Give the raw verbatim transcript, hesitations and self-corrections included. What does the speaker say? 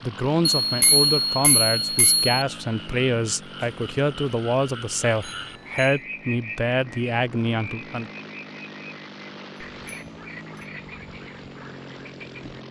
The groans of my older comrades, whose gasps and prayers I could hear through the walls of the cell, helped me bear the agony unto un-